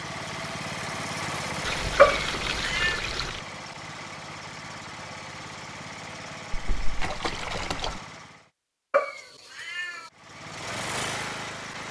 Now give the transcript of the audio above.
(no speech)